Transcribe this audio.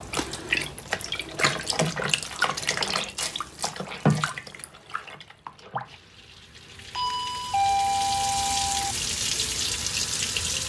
(no speech)